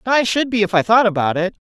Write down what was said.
I should be if I thought about it.